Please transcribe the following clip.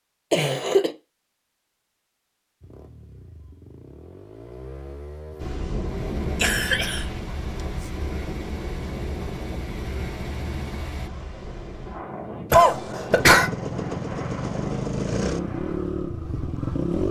(no speech)